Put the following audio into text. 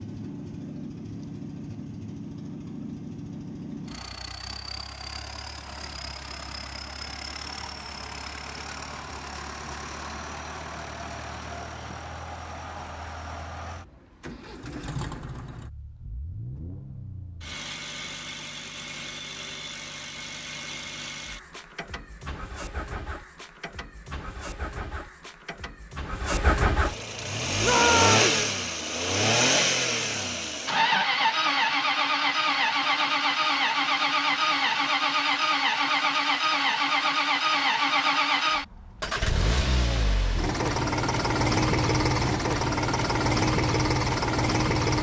(no speech)